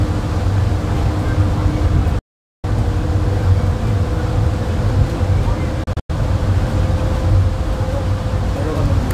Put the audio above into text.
(no speech)